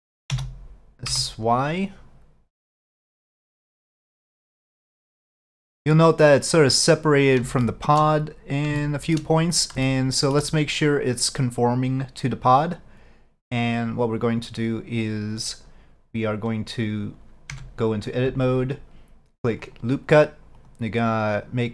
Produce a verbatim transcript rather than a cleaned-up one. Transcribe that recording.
S Y. You'll note that it's sort of separated from the pod in a few points, and so let's make sure it's conforming to the pod. And what we're going to do is we are going to go into edit mode, click loop cut. You're gonna make